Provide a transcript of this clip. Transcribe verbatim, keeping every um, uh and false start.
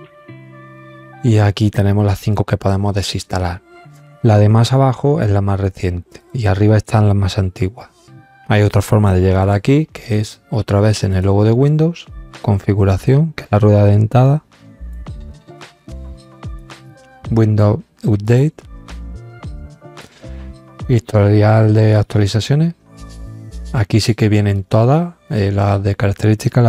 Y aquí tenemos las cinco que podemos desinstalar. La de más abajo es la más reciente y arriba están las más antiguas. Hay otra forma de llegar aquí, que es otra vez en el logo de Windows, configuración, que es la rueda dentada, Windows Update, historial de actualizaciones. Aquí sí que vienen todas eh, las de características,